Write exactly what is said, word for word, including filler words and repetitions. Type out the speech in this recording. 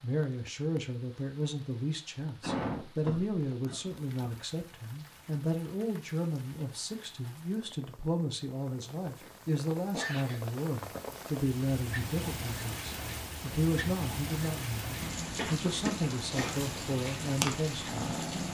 Mary assures her that there isn't the least chance, that Amelia would certainly not accept him, and that an old German of sixty, used to diplomacy all his life, is the last man in the world to be led into difficulties. If he was not, he did not know. It was something to set both for and against him.